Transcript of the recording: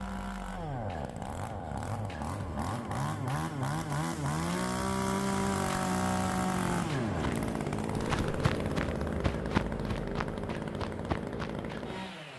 (no speech)